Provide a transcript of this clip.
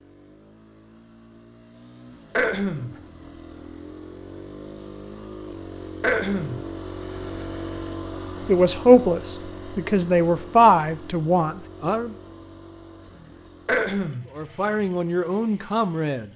It was hopeless because they were 5-1. Or firing on your own comrades.